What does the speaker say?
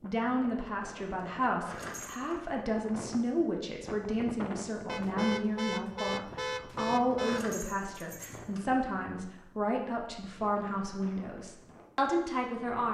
Down in the pasture by the house, 6 snow witches were dancing in a circle, now near, now far, all over the pasture, and sometimes right up to the farmhouse windows. Held him tight with her arm.